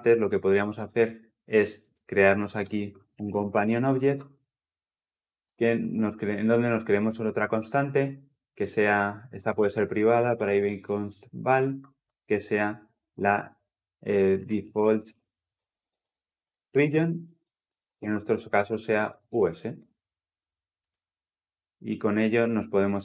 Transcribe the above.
Lo que podríamos hacer es crearnos aquí un companion object en donde nos creemos otra constante que sea, esta puede ser privada, private const val, que sea la default region, que en nuestro caso sea US. Y con ello nos podemos